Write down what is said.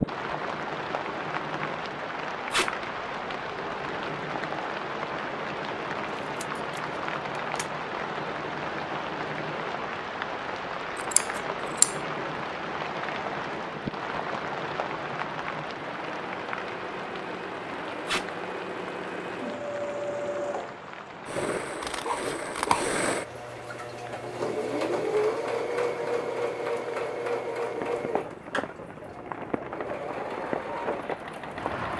(no speech)